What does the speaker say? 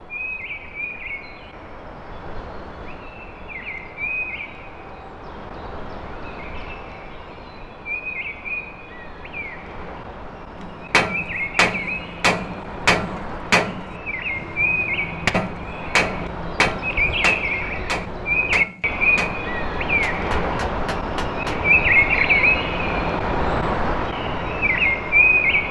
(no speech)